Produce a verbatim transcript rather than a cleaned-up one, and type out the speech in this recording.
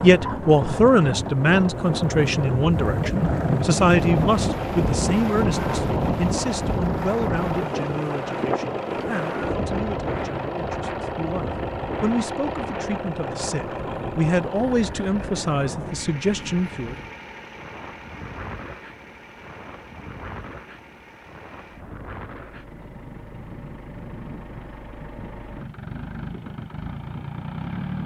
Yet, while thoroughness demands concentration in one direction, society must, with the same earnestness, insist on well-rounded general education and continuity of general interests through life. When we spoke of the treatment of the sick, we had always to emphasize that the suggestion could